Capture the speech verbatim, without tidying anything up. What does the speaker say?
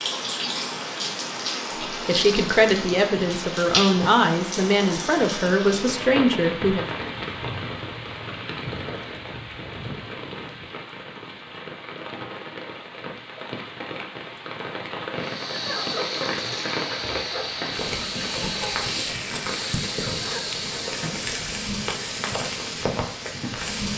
If she could credit the evidence of her own eyes, the man in front of her was the stranger who had...